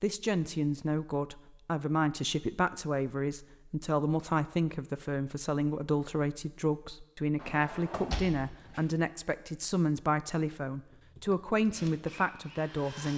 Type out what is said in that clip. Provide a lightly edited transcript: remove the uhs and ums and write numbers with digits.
This Gentian's no good. I've a mind to ship it back to Avery's and tell them what I think of the firm for selling adulterated drugs. Between a carefully cooked dinner and an expected summons by telephone to acquaint him with the fact of their daughter's